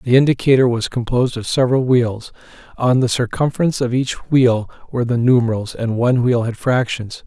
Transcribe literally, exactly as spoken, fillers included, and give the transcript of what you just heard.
The indicator was composed of several wheels. On the circumference of each wheel were the numerals, and one wheel had fractions.